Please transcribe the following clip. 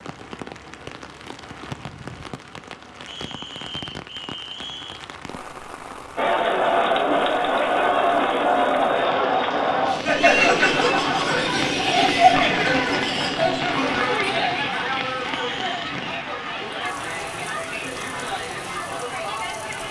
(no speech)